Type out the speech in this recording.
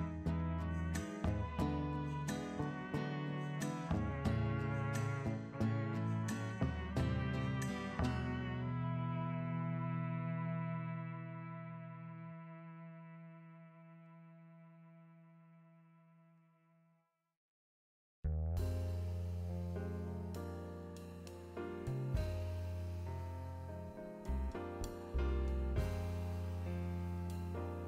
(no speech)